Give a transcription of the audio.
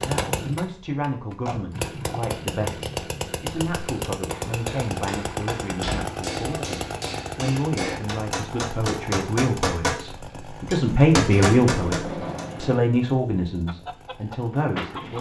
The most tyrannical government, like the best, is a natural product maintained by an equilibrium of natural forces. When lawyers can write as good poetry as real poets, it doesn't pay to be a real poet. Miscellaneous organisms, until those that